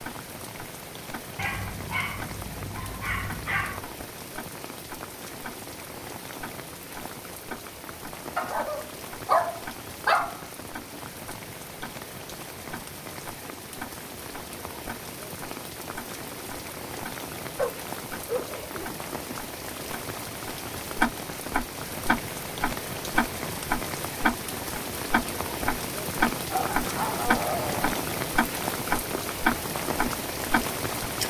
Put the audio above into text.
(no speech)